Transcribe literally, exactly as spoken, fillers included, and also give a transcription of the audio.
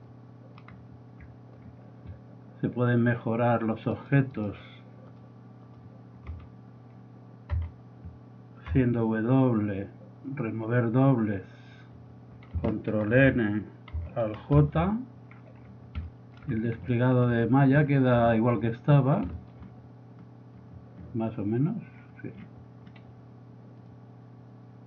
Se pueden mejorar los objetos haciendo W, remover dobles, control N al J. El desplegado de malla queda igual que estaba, más o menos. Sí.